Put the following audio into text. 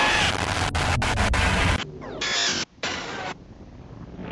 (no speech)